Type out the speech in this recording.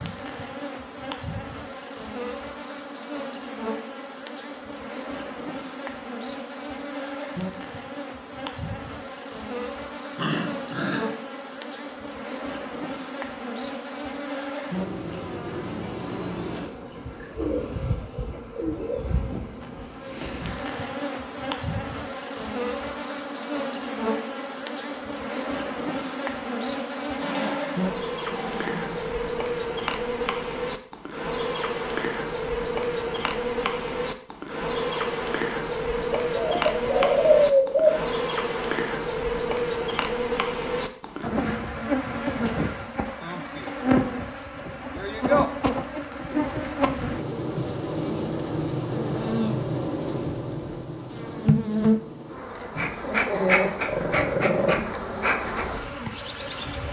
(no speech)